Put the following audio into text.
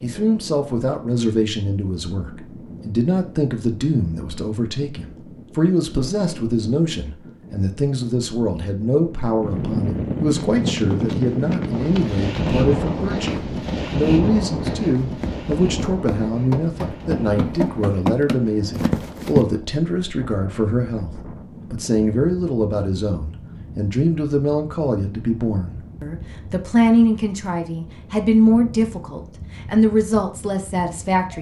He threw himself without reservation into his work, and did not think of the doom that was to overtake him, for he was possessed with his notion, and the things of this world had no power upon him. He was quite sure that he had not in any way departed from virtue. There were reasons, too, of which Torpenhow knew nothing. That night Dick wrote a letter to Maisie, full of the tenderest regard for her health, but saying very little about his own, and dreamed of the melancholia to be borne. The planning and contriving had been more difficult, and the results less satisfactory